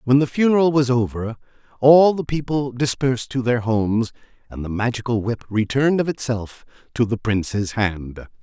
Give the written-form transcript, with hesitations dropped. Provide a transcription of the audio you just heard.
When the funeral was over, all the people dispersed to their homes, and the magical whip returned of itself to the prince's hand.